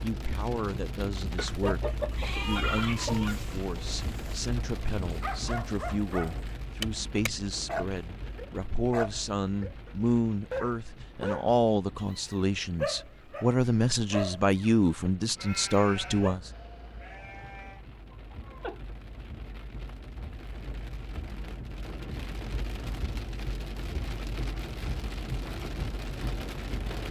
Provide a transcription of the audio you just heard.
You power that does this work. You unseen force. Centripetal, centrifugal. Through spaces spread. Rapport of sun, moon, earth, and all the constellations. What are the messages by you from distant stars to us?